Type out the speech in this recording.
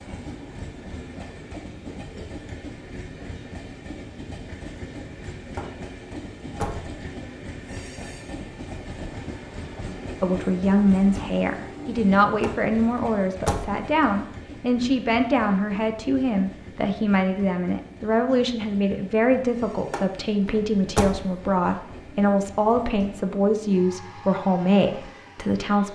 Over to a young man's hair. He did not wait for any more orders, but sat down, and she bent down her head to him that he might examine it. The revolution had made it very difficult to obtain painting materials from abroad, and almost all the paints the boys used were homemade. To the town's